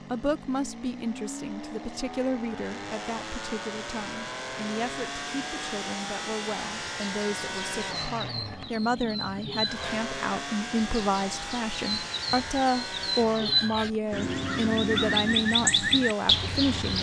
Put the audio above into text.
A book must be interesting to the particular reader at that particular time. In the effort to keep the children that were well and those that were sick apart, their mother and I had to camp out in improvised fashion, Arta or Molière, in order that I may not feel after finishing